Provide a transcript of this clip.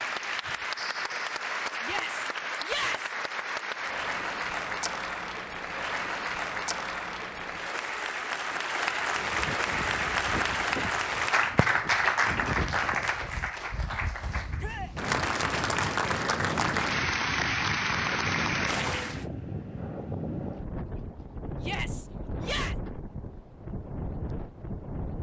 Yes. Yes. Yes. Yes.